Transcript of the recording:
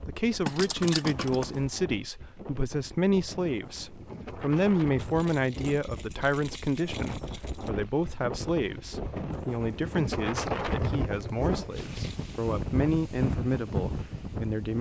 the case of rich individuals in cities who possess many slaves. From them you may form an idea of the tyrant's condition, for they both have slaves; the only difference is that he has more slaves, who grow up many and formidable in their